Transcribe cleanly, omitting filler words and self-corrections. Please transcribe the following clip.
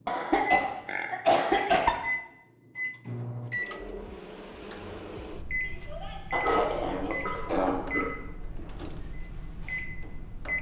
(no speech)